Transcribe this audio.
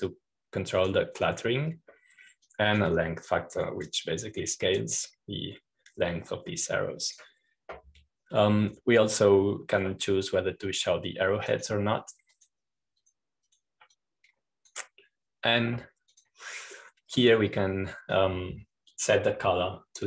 to control the cluttering, and a length factor, which basically scales the length of these arrows. We also can choose whether to show the arrowheads or not. And here we can set the color to